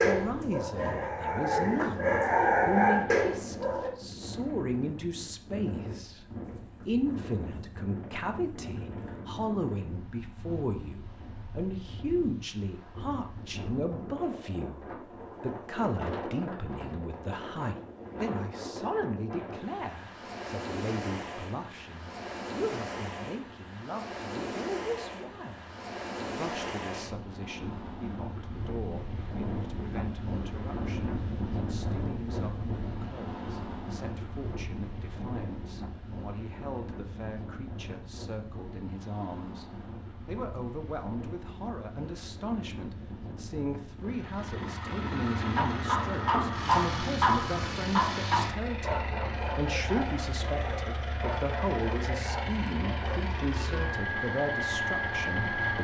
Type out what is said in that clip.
Horizon there is none, only distance soaring into space, infinite concavity hollowing before you and hugely arching above you, the color deepening with the height. "Then I solemnly declare," said the lady, blushing, "you have been making love to me all this while." Crushed with this supposition, he locked the door, in order to prevent an interruption, and stealing himself under the clothes, set fortune at defiance, while he held the fair creature circled in his arms. They were overwhelmed with horror and astonishment at seeing 3 hazards taken in as many strokes from a person of their friend's dexterity, and shrewdly suspected that the whole was a scheme preconcerted for their destruction